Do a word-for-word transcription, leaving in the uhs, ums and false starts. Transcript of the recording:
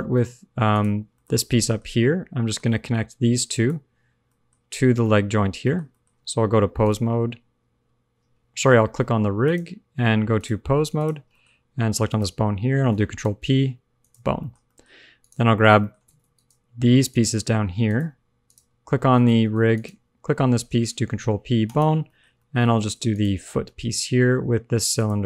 with um, this piece up here. I'm just going to connect these two to the leg joint here. So I'll go to pose mode. Sorry, I'll click on the rig and go to pose mode and select on this bone here, and I'll do control P, bone. Then I'll grab these pieces down here, click on the rig, click on this piece, do control P, bone, and I'll just do the foot piece here with this cylinder.